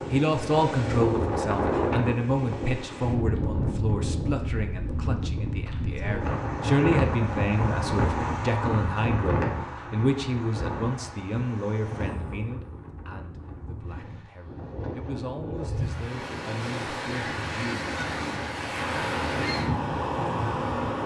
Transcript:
He lost all control of himself, and in a moment pitched forward upon the floor, spluttering and clutching at the empty air. Shirley had been playing a sort of Jekyll and Hyde role, in which he was at once the young lawyer friend of Enid and the Black Terror. It was almost as though a new fear